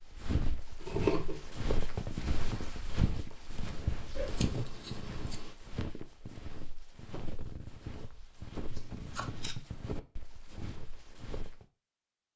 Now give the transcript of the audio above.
(no speech)